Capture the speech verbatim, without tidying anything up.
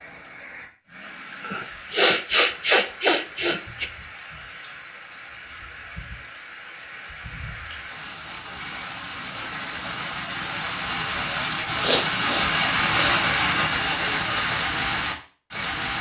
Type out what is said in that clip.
(no speech)